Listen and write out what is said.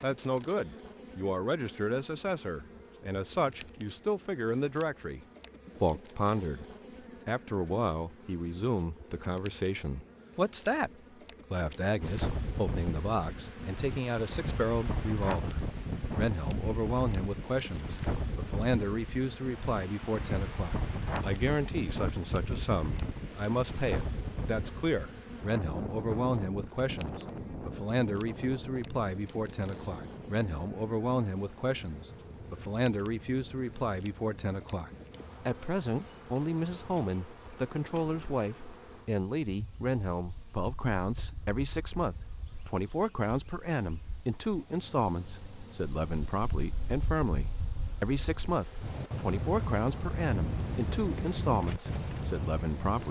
That's no good. You are registered as assessor, and as such, you still figure in the directory. Falk pondered. After a while, he resumed the conversation. What's that? Laughed Agnes, opening the box and taking out a 6-barreled revolver. Rehnhelm overwhelmed him with questions, but Philander refused to reply before 10 o'clock. I guarantee such and such a sum. I must pay it. That's clear. Rehnhelm overwhelmed him with questions, but Philander refused to reply before 10 o'clock. Rehnhelm overwhelmed him with questions, but Philander refused to reply before 10 o'clock. At present, only Mrs. Holman, the controller's wife, and Lady Rehnhelm. 12 crowns every 6 months, 24 crowns per annum, in 2 installments, said Levin promptly and firmly. Every 6 months, 24 crowns per annum, in 2 installments, said Levin promptly.